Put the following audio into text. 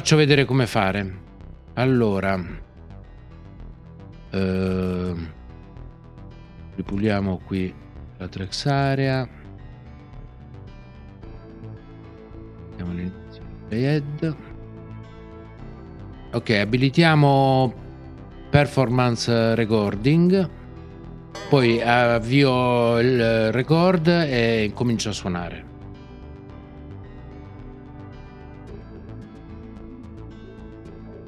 Faccio vedere come fare. Allora, ripuliamo qui la Trex area. Andiamo all'inizio del playhead. Ok, abilitiamo performance recording, poi avvio il record e comincio a suonare.